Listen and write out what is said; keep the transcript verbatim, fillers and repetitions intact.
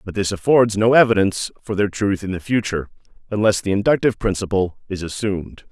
but this affords no evidence for their truth in the future, unless the inductive principle is assumed.